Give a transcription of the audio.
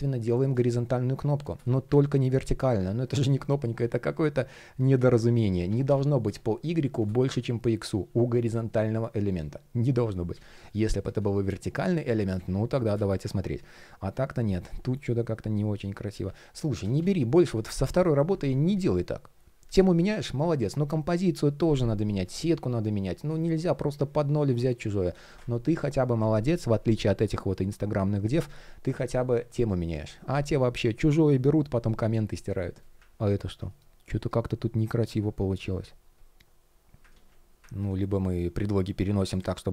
делаем горизонтальную кнопку, но только не вертикальную. Но это же не кнопонька, это какое-то недоразумение. Не должно быть по Y больше, чем по X у горизонтального элемента. Не должно быть. Если бы это был вертикальный элемент, ну тогда давайте смотреть. А так-то нет. Тут что-то как-то не очень красиво. Слушай, не бери больше, вот со второй работой не делай так. Тему меняешь, молодец, но композицию тоже надо менять, сетку надо менять. Ну нельзя просто под ноль взять чужое. Но ты хотя бы молодец, в отличие от этих вот инстаграмных дев, ты хотя бы тему меняешь. А те вообще чужое берут, потом комменты стирают. А это что? Что-то как-то тут некрасиво получилось. Ну, либо мы предлоги переносим так, чтобы